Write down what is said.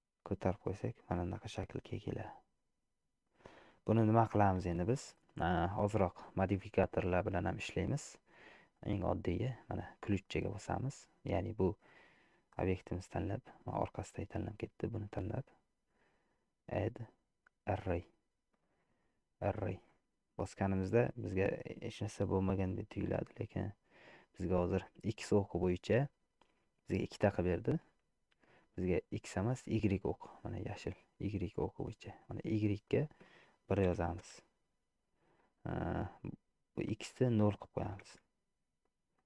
ko'tarib qo'ysak, mana bunaqa shaklga keladi. Buni nima qilamiz endi biz? Ozroq modifikatorlar bilan ham ishlaymiz. Eng oddiyi mana ключchaga bosamiz. Ya'ni bu obyektimiz tanlab, orqasida tanlab ketdi, buni tanlab add array bosganimizda bizga hech narsa bo'lmagandek tuyuladi, lekin bizga hozir x o'qi bo'yicha bizga ikkita qilib berdi. Bizga x emas, y o'q. Mana yashil y o'qi bo'yicha. Mana y ga 1 yozamiz. Bu x ni 0 qilib qo'yamiz.